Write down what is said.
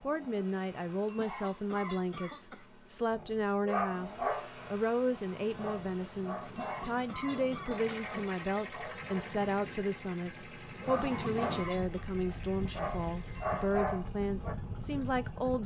Toward midnight I rolled myself in my blankets, slept an hour and a half, arose and ate more venison, tied 2 days' provisions to my belt, and set out for the summit, hoping to reach it ere the coming storm should fall. Birds and plants seemed like old